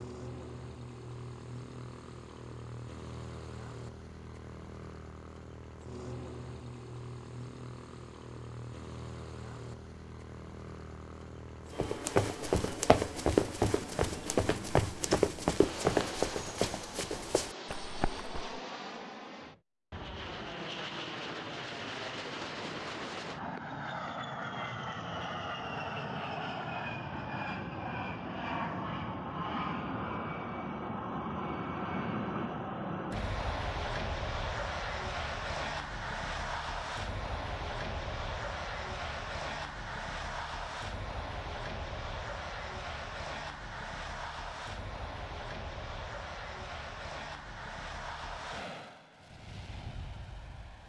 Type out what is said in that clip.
(no speech)